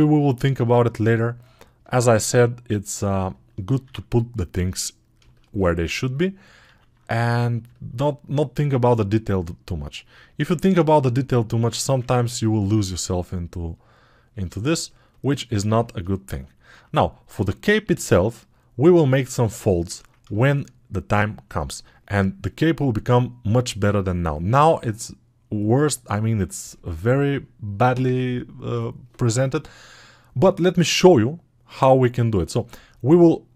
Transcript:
We will think about it later. As I said, it's good to put the things where they should be and not think about the detail too much. If you think about the detail too much, sometimes you will lose yourself into this, which is not a good thing. Now, for the cape itself, we will make some folds when the time comes, and the cape will become much better than now. Now it's worse, I mean, it's very badly presented, but let me show you how we can do it. So we will